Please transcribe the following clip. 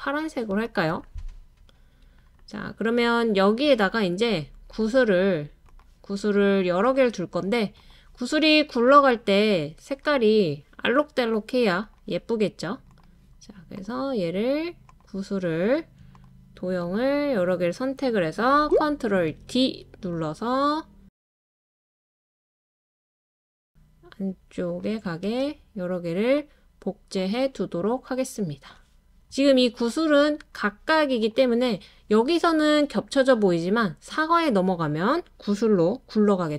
파란색으로 할까요? 자, 그러면 여기에다가 이제 구슬을 여러 개를 둘 건데, 구슬이 굴러갈 때 색깔이 알록달록해야 예쁘겠죠? 자, 그래서 얘를 구슬을 도형을 여러 개를 선택을 해서 컨트롤 D 눌러서 안쪽에 가게 여러 개를 복제해 두도록 하겠습니다. 지금 이 구슬은 각각이기 때문에 여기서는 겹쳐져 보이지만 사과에 넘어가면 구슬로 굴러가게